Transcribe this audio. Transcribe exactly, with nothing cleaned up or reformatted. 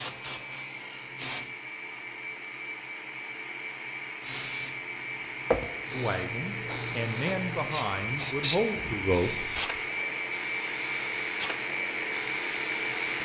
wagon, and men behind would hold the rope